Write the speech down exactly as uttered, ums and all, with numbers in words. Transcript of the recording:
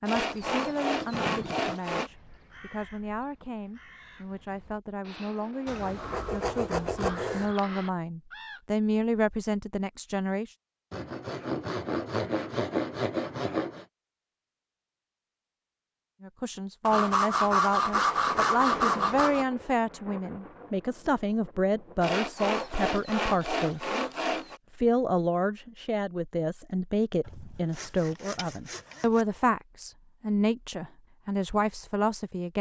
I must be singularly unfit for marriage, because when the hour came in which I felt that I was no longer your wife, your children seemed no longer mine. They merely represented the next generation. Her cushions fall in a mess all about her, but life is very unfair to women. Make a stuffing of bread, butter, salt, pepper, and parsley. Fill a large shad with this and bake it in a stove or oven. There were the facts, and nature, and his wife's philosophy again.